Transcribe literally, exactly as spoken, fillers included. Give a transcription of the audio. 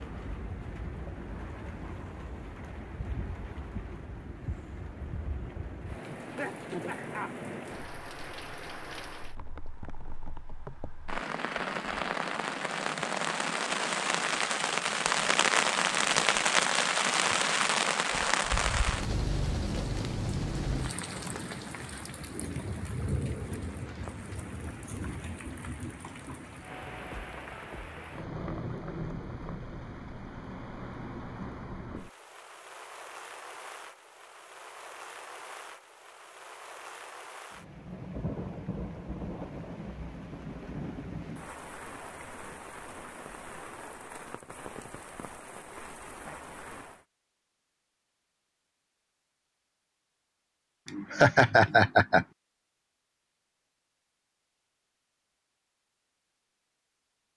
(no speech)